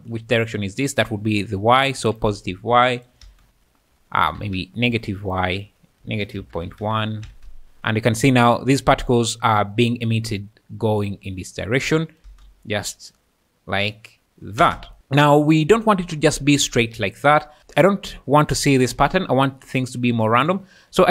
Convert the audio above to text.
which direction is this? That would be the y, so positive y, maybe negative y, negative 0.1. And you can see now these particles are being emitted going in this direction, just like that. Now we don't want it to just be straight like that. I don't want to see this pattern. I want things to be more random. So